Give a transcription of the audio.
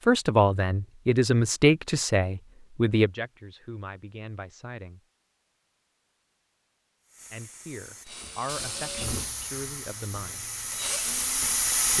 First of all, then, it is a mistake to say, with the objectors whom I began by citing, and here, our affection is purely of the mind.